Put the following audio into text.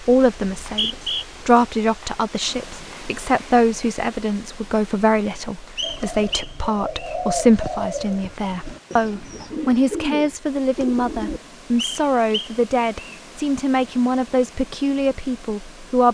All of them are sailors, drafted off to other ships, except those whose evidence would go for very little, as they took part or sympathised in the affair. Oh, when his cares for the living mother and sorrow for the dead seemed to make him one of those peculiar people who are